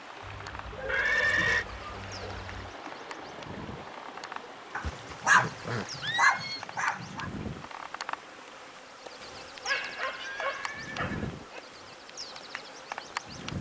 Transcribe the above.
(no speech)